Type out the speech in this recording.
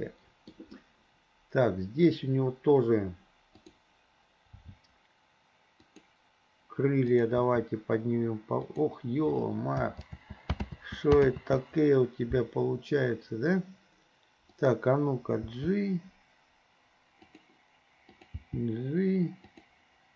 Так, здесь у него тоже крылья. Давайте поднимем. Ох, ё-моё. Что это такое у тебя получается, да? Так, а ну-ка, G.